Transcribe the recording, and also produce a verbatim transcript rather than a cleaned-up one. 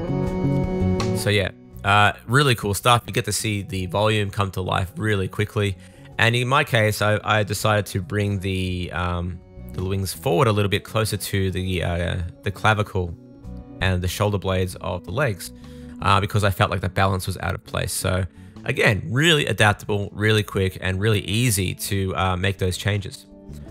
So yeah, uh, really cool stuff. You get to see the volume come to life really quickly. And in my case, I, I decided to bring the, um, the wings forward a little bit closer to the, uh, the clavicle and the shoulder blades of the legs, uh, because I felt like the balance was out of place. So again, really adaptable, really quick, and really easy to uh, make those changes.